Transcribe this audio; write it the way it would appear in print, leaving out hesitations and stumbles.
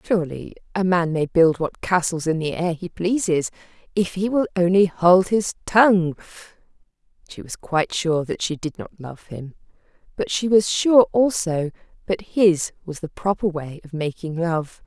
Surely a man may build what castles in the air he pleases, if he will only hold his tongue. She was quite sure that she did not love him, but she was sure also that his was the proper way of making love.